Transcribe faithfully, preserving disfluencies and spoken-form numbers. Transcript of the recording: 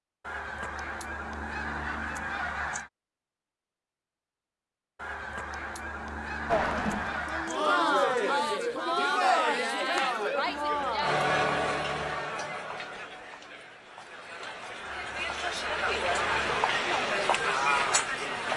(no speech)